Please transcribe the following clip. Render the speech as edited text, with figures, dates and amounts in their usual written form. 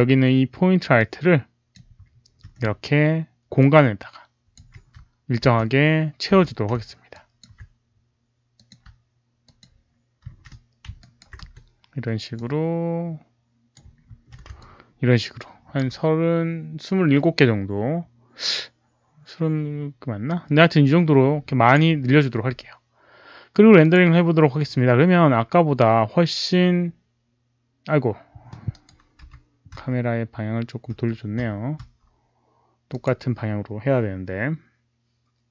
여기는 이 포인트 알트를 이렇게 공간에다가 일정하게 채워주도록 하겠습니다. 이런 식으로 한 27개 정도, 30개 맞나? 근데 하여튼 이 정도로 이렇게 많이 늘려주도록 할게요. 그리고 렌더링을 해보도록 하겠습니다. 그러면 아까보다 훨씬, 아이고, 카메라의 방향을 조금 돌려줬네요. 똑같은 방향으로 해야 되는데,